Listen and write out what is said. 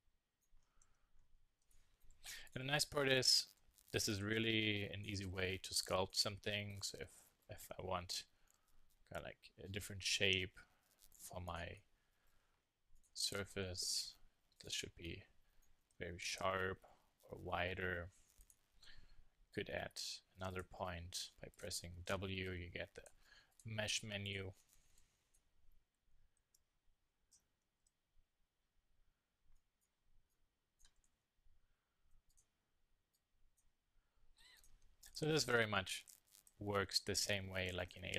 And the nice part is this is really an easy way to sculpt something. So if I want kind of like a different shape for my surface, this should be very sharp or wider. Could add another point by pressing W. You get the mesh menu. So this very much works the same way like in